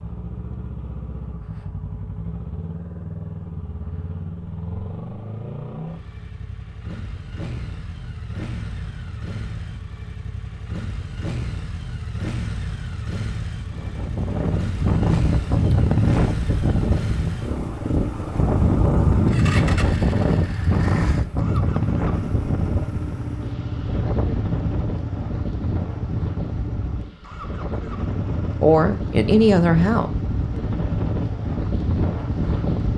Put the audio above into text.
or in any other house.